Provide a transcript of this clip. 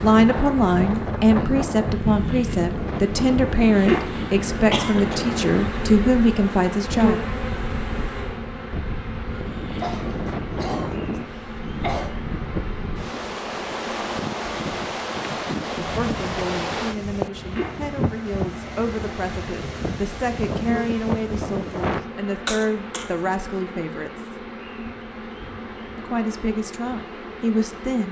Line upon line, and precept upon precept, the tender parent expects from the teacher to whom he confides his child. The first one going between in the motion, head over heels, over the precipice, the second carrying away the soldiers, and the third the rascally favorites. Quite as big as Trot. He was thin,